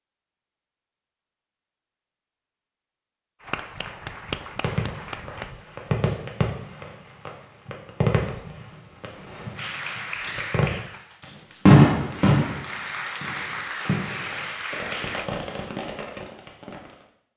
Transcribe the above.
(no speech)